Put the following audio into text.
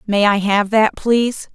May I have that, please?